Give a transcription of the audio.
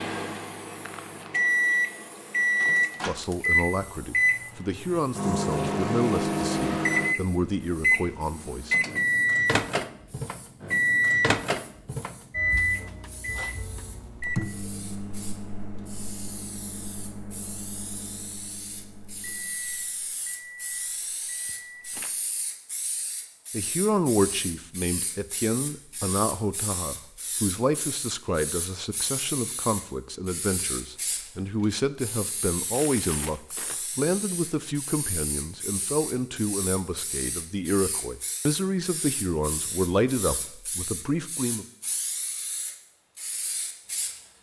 Bustle and alacrity, for the Hurons themselves were no less deceived than were the Iroquois envoys. A Huron war chief named Etienne Anahotaha, whose life is described as a succession of conflicts and adventures, and who is said to have been always in luck, landed with a few companions and fell into an ambuscade of the Iroquois. The miseries of the Hurons were lighted up with a brief gleam of